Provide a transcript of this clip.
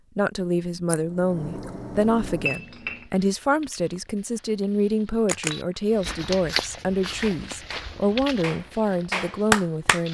not to leave his mother lonely, then off again, and his farm studies consisted in reading poetry or tales to Doris under trees, or wandering far into the gloaming with her